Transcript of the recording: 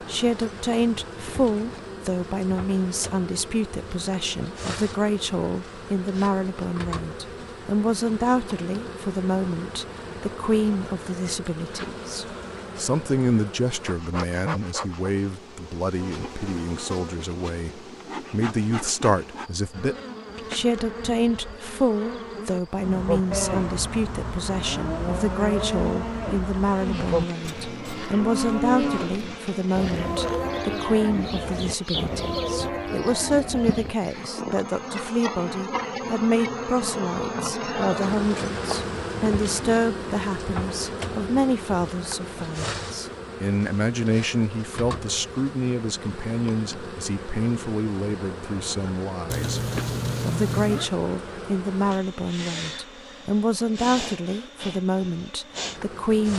She had obtained full, though by no means undisputed, possession of the Great Hall in the Marylebone Road, and was undoubtedly, for the moment, the queen of the Disabilities. Something in the gesture of the man as he waved the bloody and pitying soldiers away made the youth start as if bitten. She had obtained full, though by no means undisputed, possession of the Great Hall in the Marylebone Road, and was undoubtedly, for the moment, the queen of the Disabilities. It was certainly the case that Dr. Fleabody had made proselytes by the hundreds, and disturbed the happiness of many fathers of families. In imagination, he felt the scrutiny of his companions as he painfully labored through some lies. Of the Great Hall in the Marylebone Road, and was undoubtedly, for the moment, the queen